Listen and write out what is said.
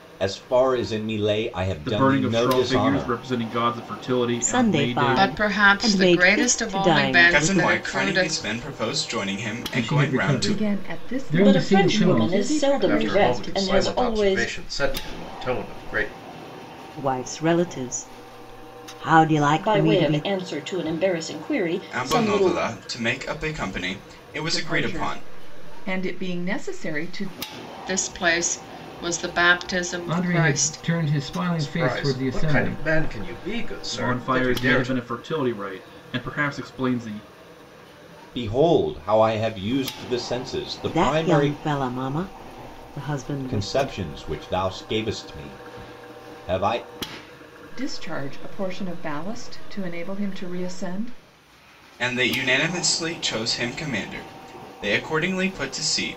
As far as in Melee, I have done no dishonor. Figures representing gods of fertility. Sunday 5. But perhaps the greatest of all McBain. Cousin Mark finding his men proposed joining him and going round to... But a Frenchwoman is seldom direct and has always... said to him in a tone of great... Wife's relatives. How do you like by way of answer to an embarrassing query, Novola, to make up a company, it was agreed upon. And it being necessary to... This place was the baptism of Christ. Turned his smiling face toward the assembly. What kind of man can you be, good sir? Bonfire is native in a fertility rite, and perhaps explains the... Behold how I have used the senses, the primary young fella, Mama, the husband conceptions which thou gavest me. Have I... Discharge a portion of ballast to enable him to reascend? And they unanimously chose him commander. They accordingly put to sea,